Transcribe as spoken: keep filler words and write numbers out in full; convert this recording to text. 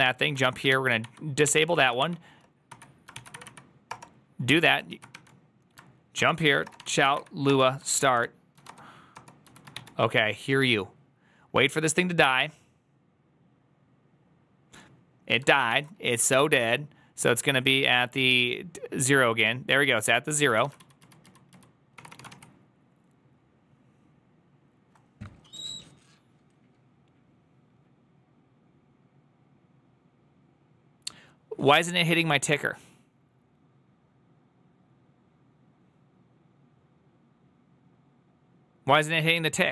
that thing, jump here. We're going to disable that one. Do that. Jump here. Shout, Lua, start. Okay, hear you. Wait for this thing to die. It died. It's so dead. So it's going to be at the zero again. There we go. It's at the zero. Why isn't it hitting my ticker? Why isn't it hitting the tick?